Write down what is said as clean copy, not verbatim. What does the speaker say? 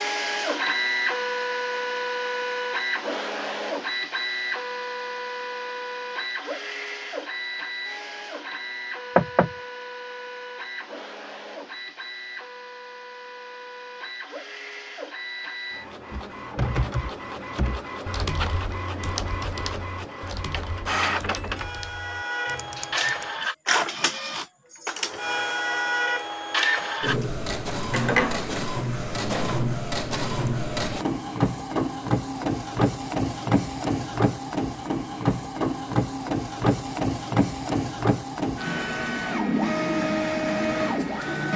(no speech)